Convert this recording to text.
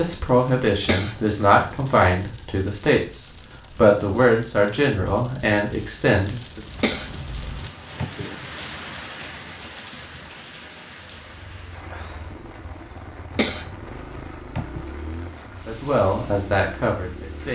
This prohibition is not confined to the States, but the words are general and extend as well as that covered by States.